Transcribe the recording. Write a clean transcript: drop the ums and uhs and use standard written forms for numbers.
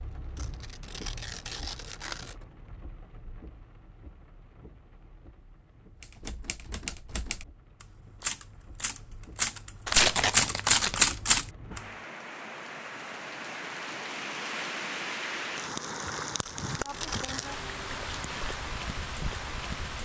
Tapos,